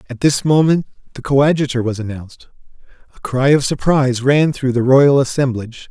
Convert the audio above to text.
At this moment, the coadjutor was announced. A cry of surprise ran through the royal assemblage.